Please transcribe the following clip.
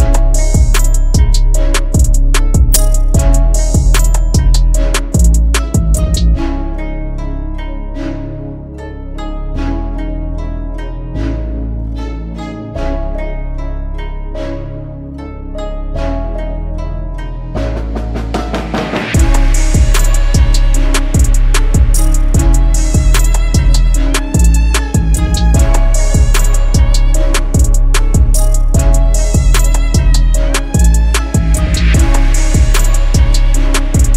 (no speech)